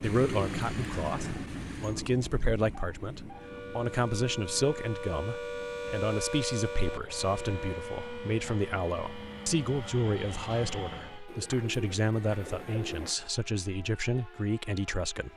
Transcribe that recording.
They wrote on cotton cloth, on skins prepared like parchment, on a composition of silk and gum, and on a species of paper, soft and beautiful, made from the aloe. See gold jewelry of highest order. The student should examine that of the ancients, such as the Egyptian, Greek, and Etruscan.